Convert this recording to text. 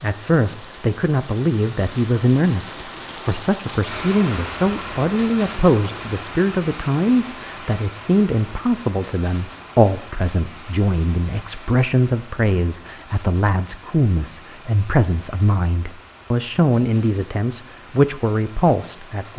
At first, they could not believe that he was in earnest, for such a proceeding was so utterly opposed to the spirit of the times that it seemed impossible to them. All present joined in expressions of praise at the lad's coolness and presence of mind. It was shown in these attempts, which were repulsed at